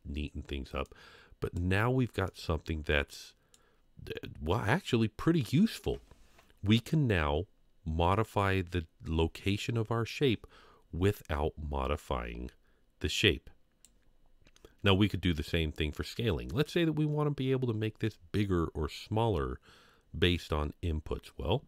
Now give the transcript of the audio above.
neaten things up. But now we've got something that's, well, actually pretty useful. We can now modify the location of our shape without modifying the shape. Now we could do the same thing for scaling. Let's say that we want to be able to make this bigger or smaller based on inputs. Well,